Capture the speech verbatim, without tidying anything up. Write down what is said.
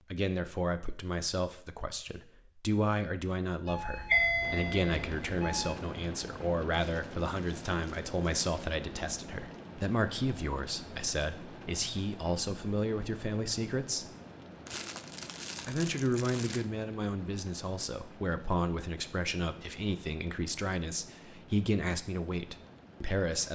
Again, therefore, I put to myself the question, do I or do I not love her? And again, I could return myself no answer, or rather, for the hundredth time, I told myself that I detested her. That Marquis of yours, I said, is he also familiar with your family secrets? I ventured to remind the good man of my own business also, whereupon, with an expression of, if anything, increased dryness, he again asked me to wait. Paris,